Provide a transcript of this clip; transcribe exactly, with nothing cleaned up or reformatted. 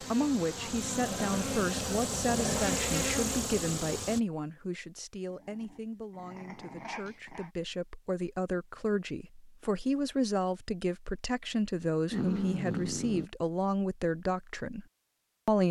among which he set down first what satisfaction should be given by anyone who should steal anything belonging to the church, the bishop, or the other clergy. For he was resolved to give protection to those whom he had received along with their doctrine.